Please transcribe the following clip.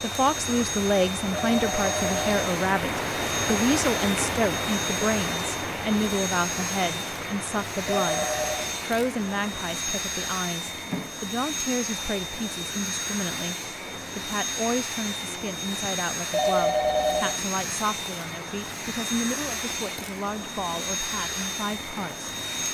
The fox leaves the legs and hinder parts of a hare or rabbit. The weasel and stoat eat the brains and nibble about the head and suck the blood. Crows and magpies pick at the eyes. The dog tears his prey to pieces indiscriminately. The cat always turns the skin inside out like a glove. Cats alight softly on their feet because in the middle of the foot is a large ball or pad in 5 parts.